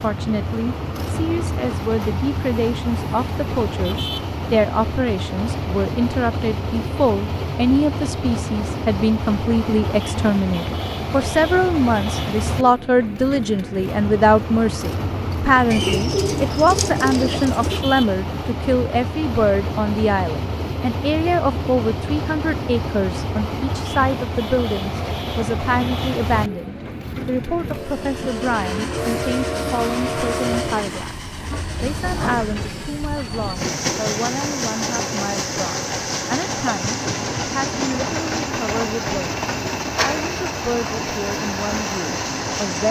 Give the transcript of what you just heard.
Fortunately, serious as were the depredations of the poachers, their operations were interrupted before any of the species had been completely exterminated. For several months, they slaughtered diligently and without mercy. Apparently, it was the ambition of Schlemmer to kill every bird on the island. An area of over 300 acres on each side of the buildings was apparently abandoned. The report of Professor Bryan contains the following pertinent paragraph. Laysan Island is 2 miles long or 1.5 miles broad, and at times it has been literally covered with birds. Thousands of birds appear in one view.